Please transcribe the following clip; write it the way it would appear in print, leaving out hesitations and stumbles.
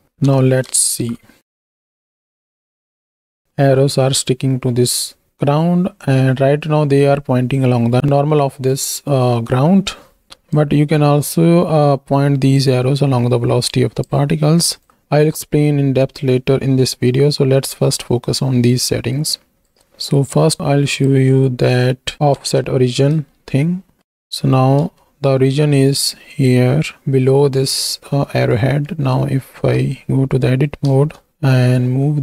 Now let's see. Arrows are sticking to this ground, and right now they are pointing along the normal of this ground, but you can also point these arrows along the velocity of the particles. I'll explain in depth later in this video, so let's first focus on these settings. So first I'll show you that offset origin thing. So now the origin is here below this arrowhead. Now if I go to the edit mode and move